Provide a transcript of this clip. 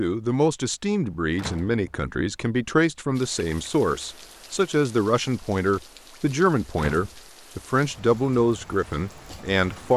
The most esteemed breeds in many countries can be traced from the same source, such as the Russian Pointer, the German Pointer, the French double-nosed Griffon, and